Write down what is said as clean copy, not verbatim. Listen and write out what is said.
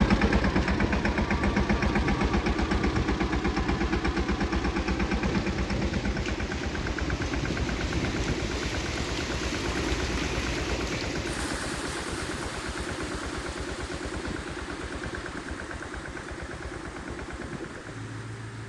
(no speech)